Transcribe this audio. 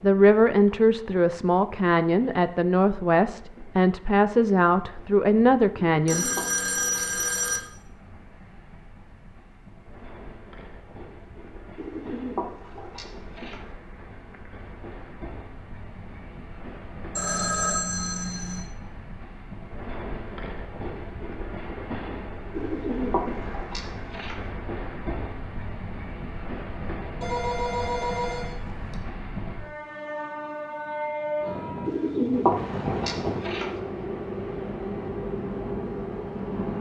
The river enters through a small canyon at the northwest and passes out through another canyon.